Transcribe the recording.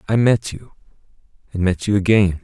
I met you, and met you again.